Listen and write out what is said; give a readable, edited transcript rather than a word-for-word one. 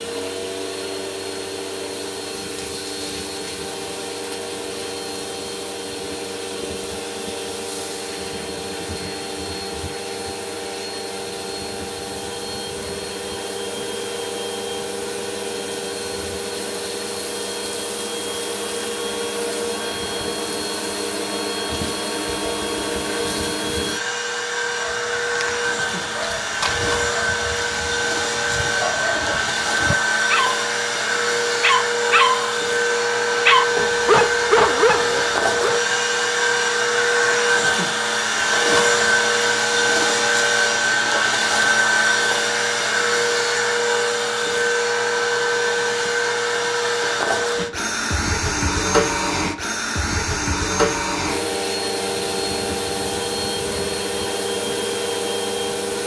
(no speech)